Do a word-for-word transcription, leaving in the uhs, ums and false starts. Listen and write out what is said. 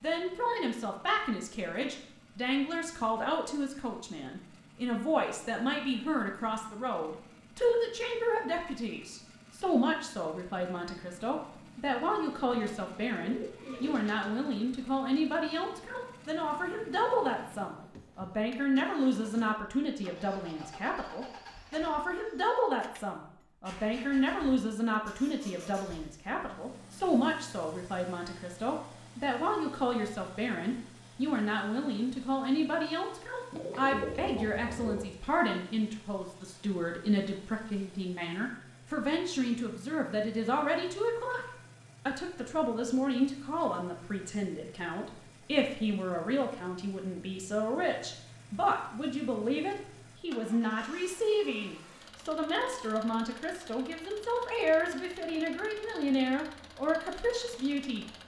Then, throwing himself back in his carriage, Danglars called out to his coachman, in a voice that might be heard across the road, "To the Chamber of Deputies!" "So much so," replied Monte Cristo, "that while you call yourself baron, you are not willing to call anybody else count, then offer him double that sum." "A banker never loses an opportunity of doubling his capital." "Then offer him double that sum." "A banker never loses an opportunity of doubling his capital." "So much so," replied Monte Cristo, "that while you call yourself baron, you are not willing to call anybody else count." "I beg your excellency's pardon," interposed the steward in a deprecating manner, "for venturing to observe that it is already two o'clock. I took the trouble this morning to call on the pretended count. If he were a real count, he wouldn't be so rich. But, would you believe it? He was not receiving. So the master of Monte Cristo gives himself airs befitting a great millionaire or a capricious beauty,